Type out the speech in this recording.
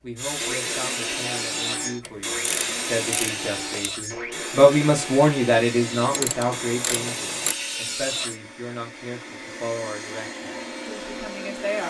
We hope you have found the plan that we do for you, said the big Jeff Baker. But we must warn you that it is not without great danger, especially if you are not careful to follow our directions. Who's becoming as they are?